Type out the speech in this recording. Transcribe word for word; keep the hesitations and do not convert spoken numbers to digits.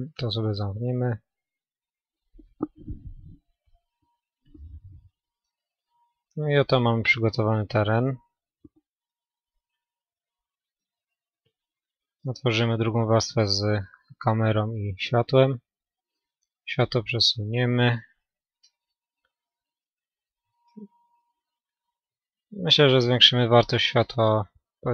To sobie zamkniemy. No i oto mamy przygotowany teren. Otworzymy drugą warstwę z kamerą i światłem. Światło przesuniemy. Myślę, że zwiększymy wartość światła